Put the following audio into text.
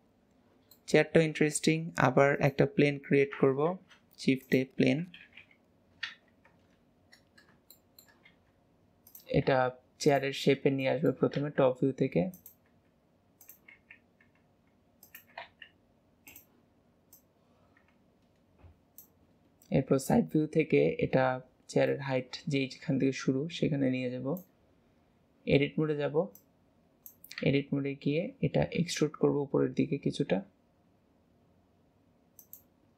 চেয়ারটা ইন্টারেস্টিং। আবার একটা প্লেন ক্রিয়েট করব, শিফটে প্লেন, এটা চেয়ারের শেপে নিয়ে আসবে প্রথমে টপ ভিউ থেকে। এরপর সাইড ভিউ থেকে এটা চেয়ারের হাইট যেখান থেকে শুরু সেখানে নিয়ে যাব। এডিট মোডে যাব, এডিট মোডে গিয়ে এটা এক্সট্রুড করব উপরের দিকে কিছুটা।